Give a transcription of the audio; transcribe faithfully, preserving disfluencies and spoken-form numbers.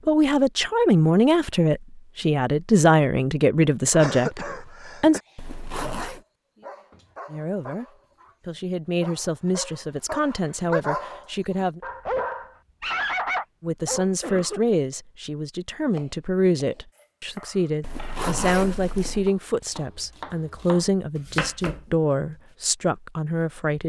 But we have a charming morning after it, she added, desiring to get rid of the subject. And moreover, till she had made herself mistress of its contents, however, she could have... With the sun's first rays, she was determined to peruse it. Succeeded. A sound like receding footsteps and the closing of a distant door struck on her affrighted